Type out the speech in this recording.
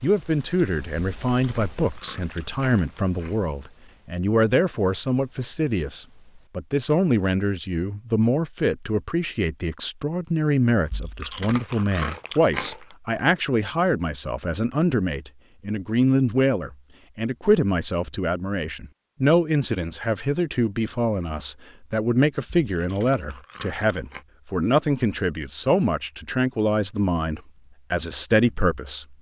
You have been tutored and refined by books and retirement from the world, and you are therefore somewhat fastidious. But this only renders you the more fit to appreciate the extraordinary merits of this wonderful man. Twice I actually hired myself as an undermate in a Greenland whaler, and acquitted myself to admiration. No incidents have hitherto befallen us that would make a figure in a letter to heaven, for nothing contributes so much to tranquilize the mind as a steady purpose.